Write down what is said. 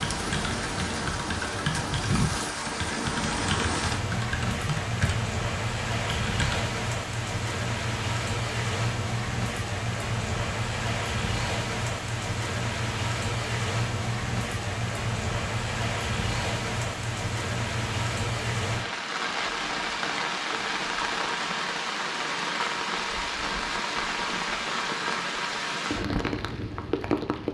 (no speech)